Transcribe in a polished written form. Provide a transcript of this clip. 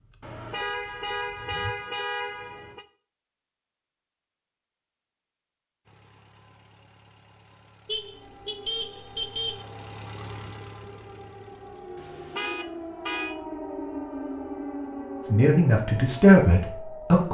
Near enough to disturb it, of